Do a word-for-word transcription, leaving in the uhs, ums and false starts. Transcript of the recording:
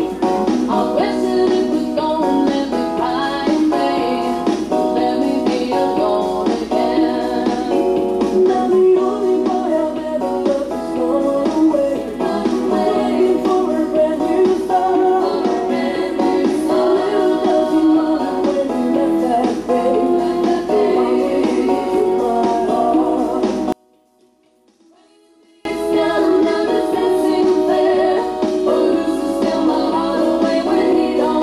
(no speech)